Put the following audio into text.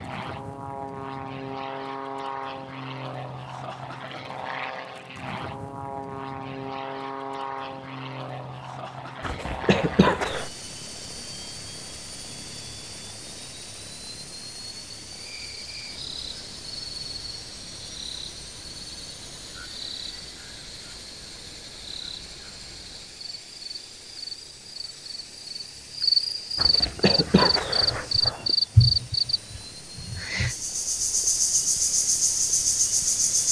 (no speech)